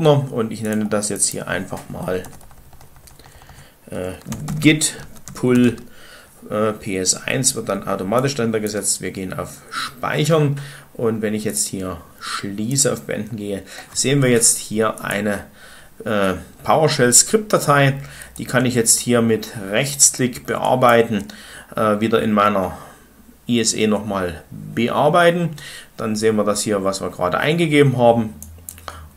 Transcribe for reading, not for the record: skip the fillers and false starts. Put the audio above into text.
Und ich nenne das jetzt hier einfach mal git pull ps1, wird dann automatisch dahinter gesetzt. Wir gehen auf Speichern und wenn ich jetzt hier schließe, auf Beenden gehe, sehen wir jetzt hier eine PowerShell-Skript-Datei. Die kann ich jetzt hier mit Rechtsklick bearbeiten, wieder in meiner ISE nochmal bearbeiten. Dann sehen wir das hier, was wir gerade eingegeben haben.